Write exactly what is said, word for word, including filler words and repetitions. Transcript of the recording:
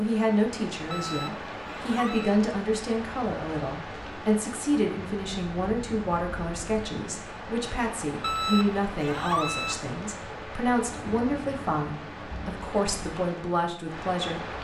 He had no teacher as yet. He had begun to understand color a little, and succeeded in finishing one or two watercolor sketches, which Patsy, who knew nothing at all of such things, pronounced wonderfully fine. Of course the boy blushed with pleasure.